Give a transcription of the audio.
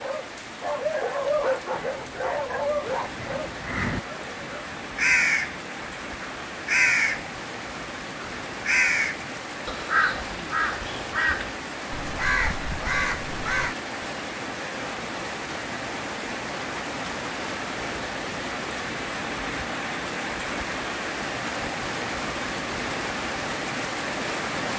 (no speech)